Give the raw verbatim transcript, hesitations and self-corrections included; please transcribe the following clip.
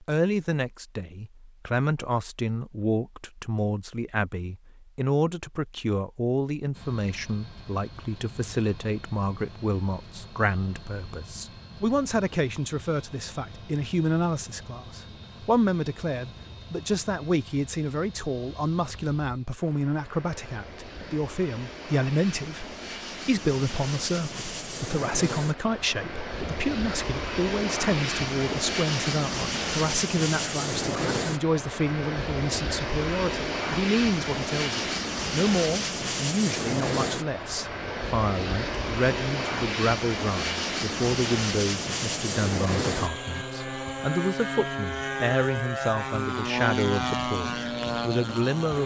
Early the next day, Clement Austin walked to Maudesley Abbey, in order to procure all the information likely to facilitate Margaret Wilmot's grand purpose. We once had occasion to refer to this fact in a human analysis class. One member declared that just that week he had seen a very tall, unmuscular man performing an acrobatic act, the Orpheum, the Alimentive. He's built upon the circle, the thoracic on the kite shape. The pure masculine always tends toward the squareness of outline. Thoracic is a natural aristocrat and enjoys the feeling of a little innocent superiority. But he means what he tells us. No more, and usually not much less. Firelight reddened the gravel drive before the windows of Mister Dunbar's apartments, and there was a footman airing himself under the shadow of the porch, with a glimmer of